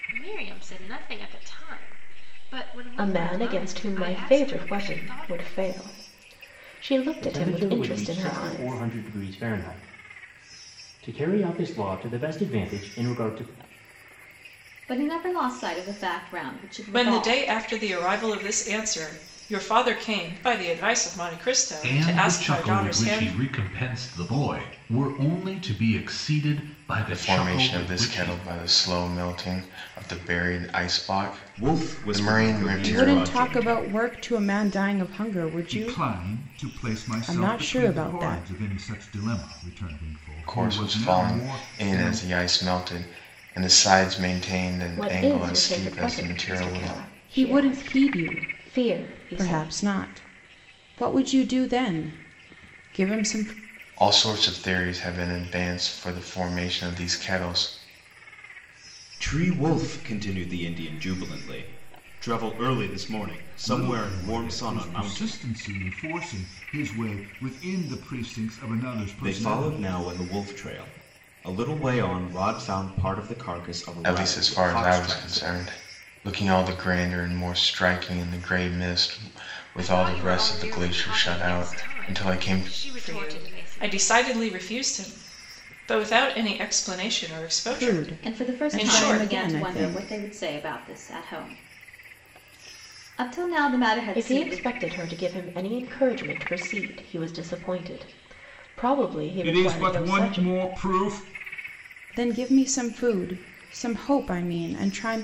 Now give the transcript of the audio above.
Miriam said nothing at the time, but when a man against whom my favorite weapon would fail. She looked at him with interest in her eyes. 400 degrees Fahrenheit. To carry out this law to the best advantage in regard to... But he never lost sight of the fact round which it revolved. When the day after the arrival of this answer, your father came, by the advice of Monte Cristo, and to ask my daughter's hand... And the chuckle with which he recompensed the boy were only to be exceeded by the formation of this kettle by the slow melting of the buried ice block. Wolf was marine material. You wouldn't talk about work to a man dying of hunger, would you? To place myself I'm not sure about that. Of any such dilemma, returned Wingfold. Of course was falling in as the ice melted, and the sides maintained an angle as steep as the material would. He wouldn't feed you. Fear. Perhaps not. What would you do then? Give him some... All sorts of theories have been advanced for the formation of these kettles. Tree Wolf, continued the Indian jubilantly, traveled early this morning, somewhere in warm sun on mountain. Consistency in forcing his way within the precincts of another's personality. They followed now in the wolf trail. A little way on, Rod found part of the carcass of a at least as far as I was concerned. Looking all the grander and more striking in the gray mist, with all the rest of the glacier shut out, until I came for you. I decidedly refused him, but without any explanation or exposure. And for the first time I began to wonder what they would say about this at home. Up till now the matter had seemed... If he expected her to give him any encouragement to proceed, he was disappointed. Probably he required no such... It is but one more proof. Then give me some food. Some hope, I mean, and try...